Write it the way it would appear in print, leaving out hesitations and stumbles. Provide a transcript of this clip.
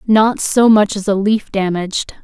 not so much as a leaf damaged.